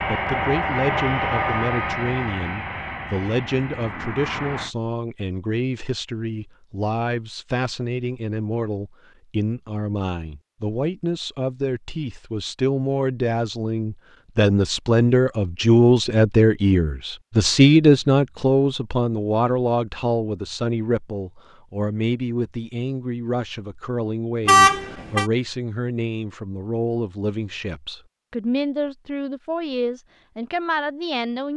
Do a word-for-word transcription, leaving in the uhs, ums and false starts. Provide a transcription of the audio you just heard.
But the great legend of the Mediterranean, the legend of traditional song and grave history, lives fascinating and immortal in our mind. The whiteness of their teeth was still more dazzling than the splendor of jewels at their ears. The sea does not close upon the waterlogged hull with a sunny ripple, or maybe with the angry rush of a curling wave, erasing her name from the roll of living ships. Could meander through the four years and come out at the end knowing